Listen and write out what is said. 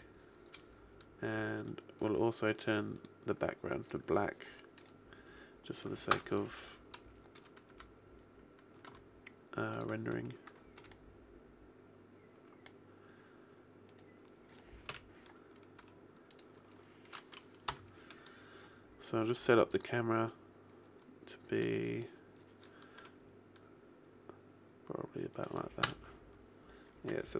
And we'll also turn the background to black, just for the sake of rendering. So I'll just set up the camera to be probably about like that. Yeah, so